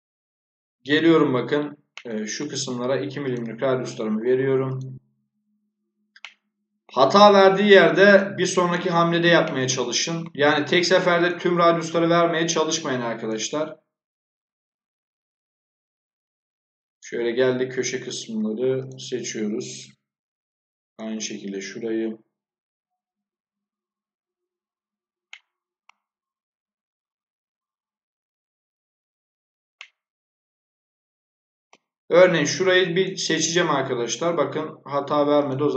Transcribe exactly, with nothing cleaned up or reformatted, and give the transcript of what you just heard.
Geliyorum bakın e, şu kısımlara iki milimlik radyuslarımı veriyorum. Hata verdiği yerde bir sonraki hamlede yapmaya çalışın. Yani tek seferde tüm radyusları vermeye çalışmayın arkadaşlar. Şöyle geldik, köşe kısımları seçiyoruz. Aynı şekilde şurayı. Örneğin şurayı bir seçeceğim arkadaşlar. Bakın hata vermedi. O